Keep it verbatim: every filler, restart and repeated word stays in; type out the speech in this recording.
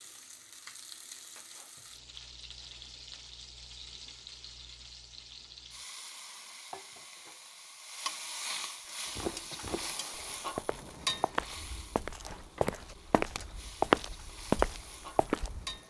(no speech)